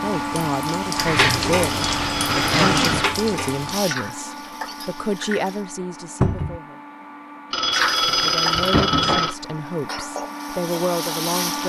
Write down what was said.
Oh God, not as close as this. With conscious cruelty and hardness. But could she ever cease to see before her, with unloaded trust and hopes, there's a world of a long